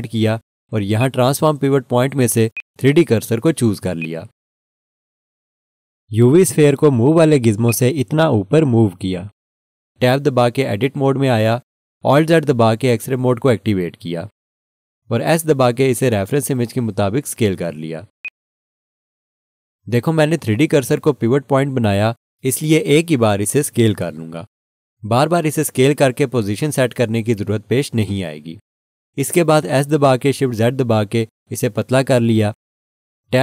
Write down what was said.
किया और यहाँ ट्रांसफॉर्म पिवट पॉइंट में से 3D कर्सर को चूज कर लिया। यूवी स्फीयर को मूव वाले गिज्मो से इतना ऊपर मूव किया। टैब दबा के एडिट मोड में आया, ऑल्ट Z दबा के एक्सरे मोड को एक्टिवेट किया और S दबा के इसे रेफरेंस इमेज के मुताबिक स्केल कर लिया। देखो मैंने 3D कर्सर को पिवट पॉइंट बनाया, इसलिए एक ही बार इसे स्केल कर लूँगा। बार बार इसे स्केल करके पोजीशन सेट करने की ज़रूरत पेश नहीं आएगी। इसके बाद S दबा के शिफ्ट Z दबा के इसे पतला कर लिया। टैब